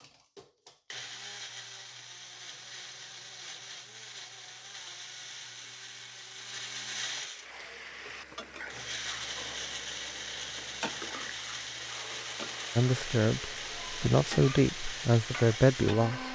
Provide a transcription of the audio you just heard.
Undisturbed, but not so deep as the bed belongs.